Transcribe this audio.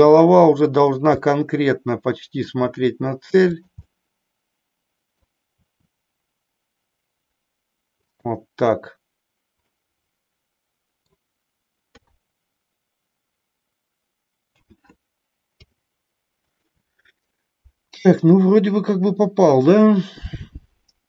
Голова уже должна конкретно почти смотреть на цель. Вот так. Так, ну вроде бы как бы попал, да?